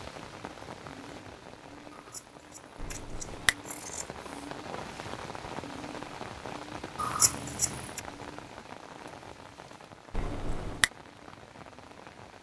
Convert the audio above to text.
(no speech)